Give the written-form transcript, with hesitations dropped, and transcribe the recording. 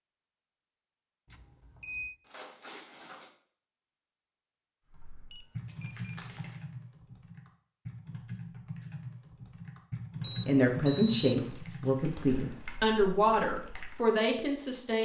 In their present shape, were completed. Underwater, for they can sustain